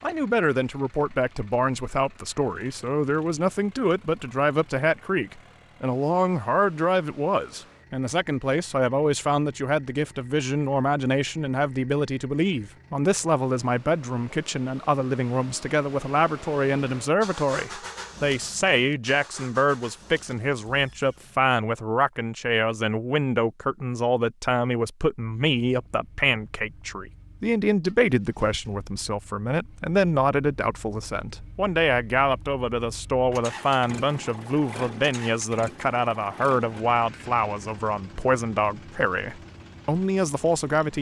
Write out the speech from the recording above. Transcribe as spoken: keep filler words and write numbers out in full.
I knew better than to report back to Barnes without the story, so there was nothing to it but to drive up to Hat Creek. And a long, hard drive it was. In the second place, I have always found that you had the gift of vision or imagination and have the ability to believe. On this level is my bedroom, kitchen, and other living rooms, together with a laboratory and an observatory. They say Jackson Bird was fixing his ranch up fine with rocking chairs and window curtains all the time he was putting me up the pancake tree. The Indian debated the question with himself for a minute, and then nodded a doubtful assent. One day I galloped over to the store with a fine bunch of blue verbenias that are cut out of a herd of wild flowers over on Poison Dog Prairie. Only as the force of gravity